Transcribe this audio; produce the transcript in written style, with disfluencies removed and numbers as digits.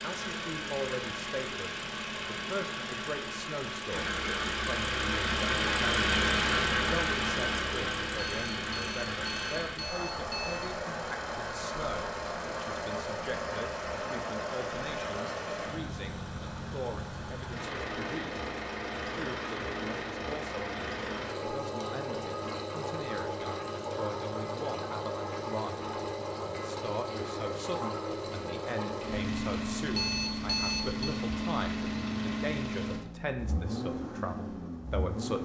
As has been already stated, the first of the great snowstorms that took place in North Carolina seldom sets in until the end of November. They are composed of heavy compacted snow, which has been subjected to frequent alternations of freezing and thawing. Evidence of the heat proves that the Earth is also heating, because the Atlantic Continental enjoyed only one avalanche run. The start was so sudden and the end came so soon, I had but little time to think of the danger that attends this sort of travel, though at such